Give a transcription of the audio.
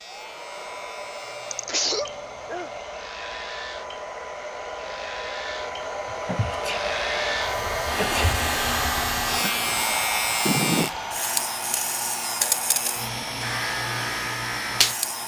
(no speech)